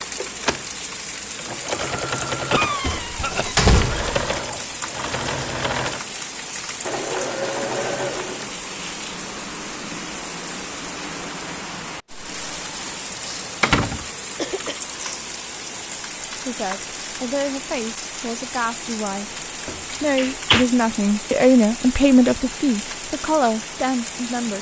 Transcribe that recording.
He said, although her face was a ghastly white. "No, it is nothing. The owner, on payment of the fee, the collar, stamped and numbered,